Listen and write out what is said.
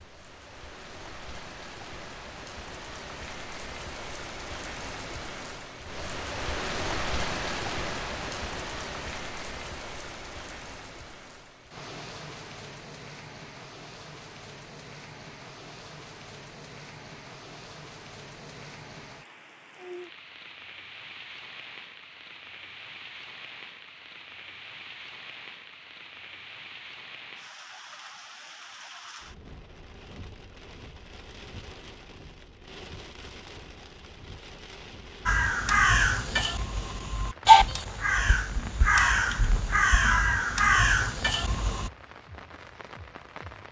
(no speech)